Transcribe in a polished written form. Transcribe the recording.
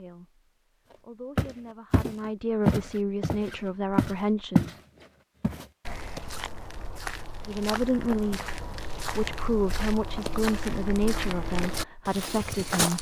tale. Although he had never had an idea of the serious nature of their apprehension. With an evident relief, which proved how much his glimpse into the nature of them had affected him.